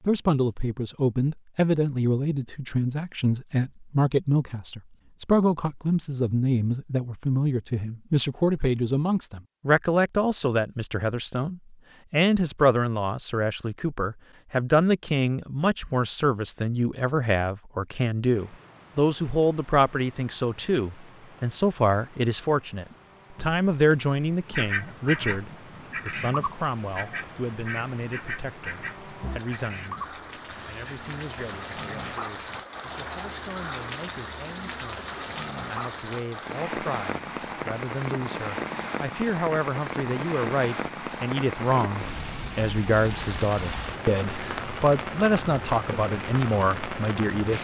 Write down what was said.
First bundle of papers opened, evidently related to transactions at Market Milcaster. Spargo caught glimpses of names that were familiar to him. Mr. Quarterpage was amongst them. Recollect also that Mr. Heatherstone and his brother-in-law, Sir Ashley Cooper, have done the king much more service than you ever have or can do. Those who hold the property think so too, and so far it is fortunate. Time of their joining the king, Richard, the son of Cromwell, who had been nominated protector, had resigned, and everything was ready for the restoration. Mr. Heatherstone may make his own terms. I must waive all pride rather than lose her. I fear, however, Humphrey, that you are right and Edith wrong as regards his daughter. Dead. But let us not talk about it any more, my dear Edith.